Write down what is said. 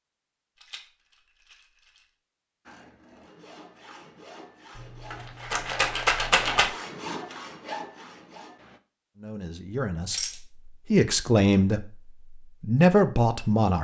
Known as Uranus, he exclaimed, "Never bought monarch."